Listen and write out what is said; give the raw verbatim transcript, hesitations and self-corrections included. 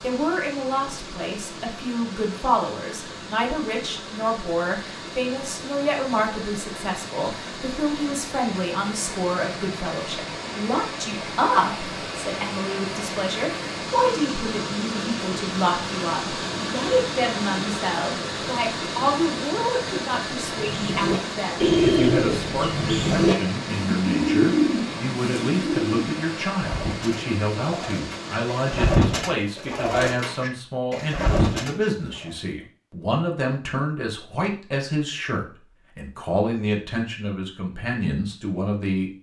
There were in the last place a few good followers, neither rich nor poor, famous nor yet remarkably successful, with whom he was friendly on the score of good fellowship. "Locked you up?" said Emily with displeasure. "Why do you put it in the people to lock you up?" "Very fair, mademoiselle. Why, all the world could not persuade me out of them." "If you had a spark of detection in your nature, you would at least have looked at your child, which he held out to you. I lodge at his place because I have some small interest in the business, you see." One of them turned as white as his shirt, and calling the attention of his companions to one of the